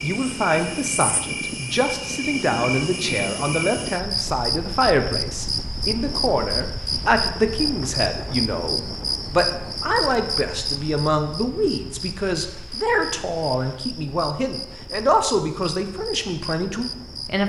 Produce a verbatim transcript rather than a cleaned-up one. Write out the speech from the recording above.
you will find the sergeant just sitting down in the chair on the left-hand side of the fireplace, in the corner, at the King's Head, you know. But I like best to be among the weeds because they're tall and keep me well hidden, and also because they furnish me plenty to